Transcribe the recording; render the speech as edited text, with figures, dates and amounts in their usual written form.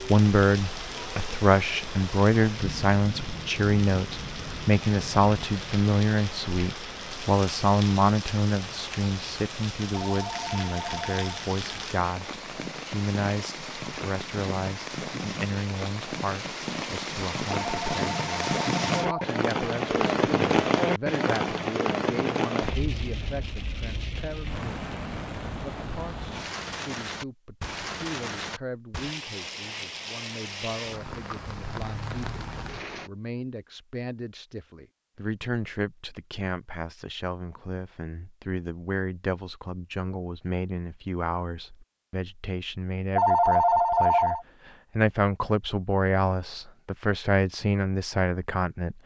One bird, a thrush, embroidered the silence with a cheery note, making the solitude familiar and sweet, while the solemn monotone of the stream sifting through the woods seemed like the very voice of God, humanized, terrestrialized, and entering one's heart as to a home prepared for it. Talking the apparatus was speeding very rapidly and gave one a hazy effect of transparent mist. The parts, including two peculiarly curved wing cases, if one may borrow a figure from the flying people, remained expanded stiffly. The return trip to the camp past the shelving cliff and through the weary Devil's Club jungle was made in a few hours. Vegetation made every breath of pleasure, and I found Calypso borealis, the first I had seen on this side of the continent,